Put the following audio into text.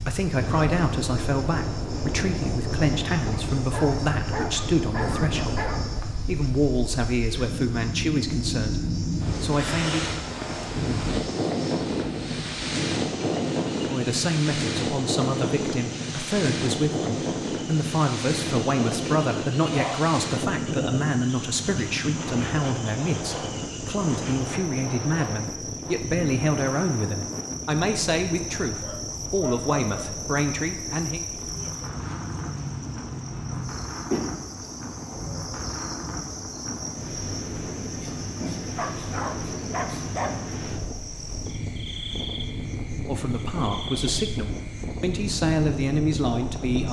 I think I cried out as I fell back, retreating with clenched hands from before that which stood on the threshold. Even walls have ears where Fu Manchu is concerned, so I feigned the same methods upon some other victim. A third was with them, and the 5 of us, for Weymouth's brother had not yet grasped the fact that a man and not a spirit shrieked and howled in our midst, clung to the infuriated madman, yet barely held our own with him. I may say with truth, all of Weymouth, Braintree and he. Or from the park was a signal, 20 sail of the enemy's line to be